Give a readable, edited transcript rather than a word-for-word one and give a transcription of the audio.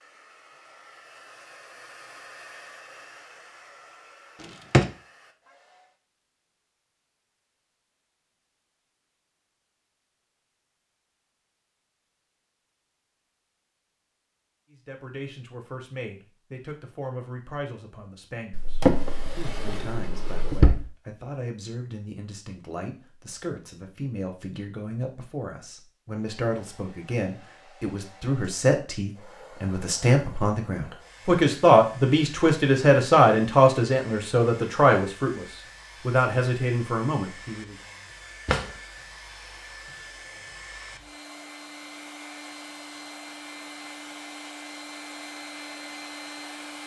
These depredations were first made, they took the form of reprisals upon the Spaniards. 3 times, by the way, I thought I observed in the indistinct light the skirts of a female figure going up before us. When Miss Dartle spoke again, it was through her set teeth and with a stamp upon the ground. Quick as thought, the beast twisted his head aside and tossed his antlers so that the try was fruitless. Without hesitating for a moment, he released.